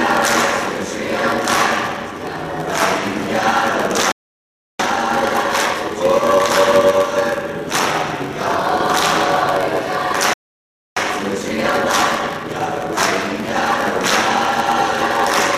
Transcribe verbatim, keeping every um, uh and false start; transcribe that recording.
(no speech)